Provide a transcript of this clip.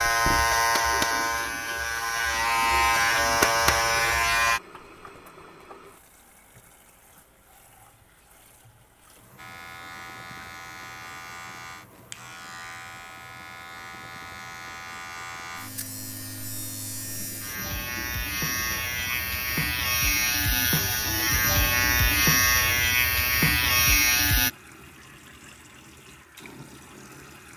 (no speech)